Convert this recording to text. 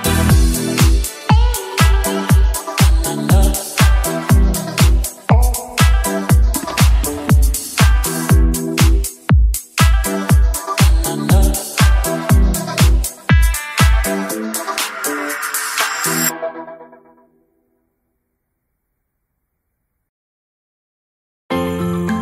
(no speech)